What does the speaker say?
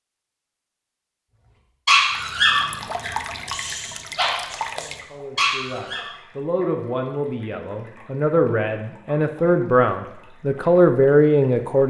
The load of one will be yellow, another red, and a third brown, the color varying according